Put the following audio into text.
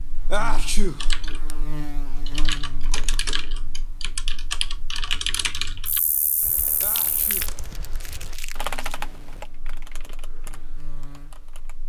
Achoo!